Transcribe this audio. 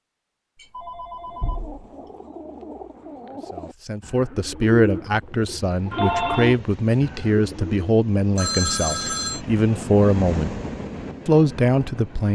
Sent forth the spirit of Actor's son, which craved with many tears to behold men like himself, even for a moment. It flows down to the plain